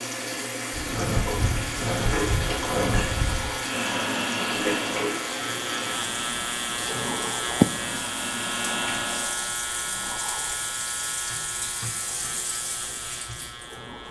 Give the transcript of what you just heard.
(no speech)